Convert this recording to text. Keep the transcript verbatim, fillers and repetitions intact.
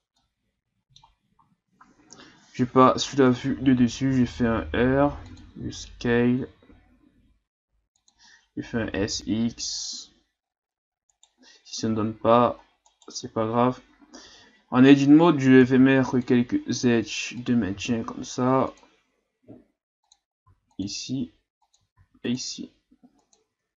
J'ai pas su la vue de dessus, j'ai fait un R, le scale, j'ai fait un S X. Si ça ne donne pas, c'est pas grave. En edit mode, je vais mettre quelques edges de maintien comme ça, ici et ici.